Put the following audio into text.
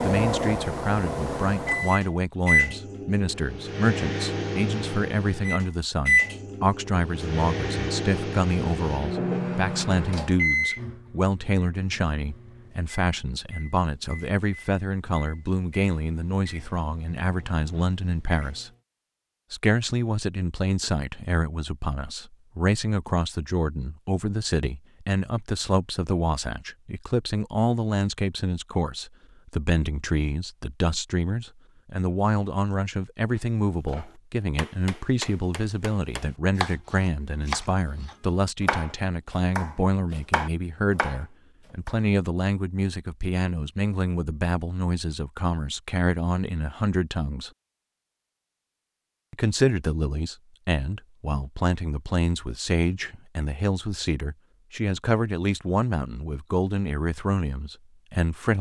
The main streets are crowded with bright, wide-awake lawyers, ministers, merchants, agents for everything under the sun, ox drivers and loggers in stiff, gummy overalls, back-slanting dudes, well-tailored and shiny, and fashions and bonnets of every feather and color bloom gaily in the noisy throng and advertise London and Paris. Scarcely was it in plain sight ere it was upon us, racing across the Jordan, over the city, and up the slopes of the Wasatch, eclipsing all the landscapes in its course, the bending trees, the dust streamers, and the wild onrush of everything movable, giving it an appreciable visibility that rendered it grand and inspiring. The lusty titanic clang of boiler-making may be heard there, and plenty of the languid music of pianos mingling with the babble noises of commerce carried on in 100 tongues. I considered the lilies, and, while planting the plains with sage and the hills with cedar, she has covered at least one mountain with golden erythroniums and